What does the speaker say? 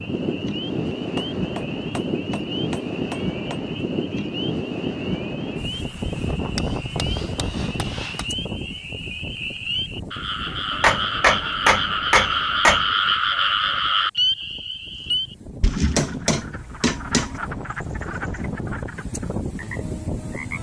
(no speech)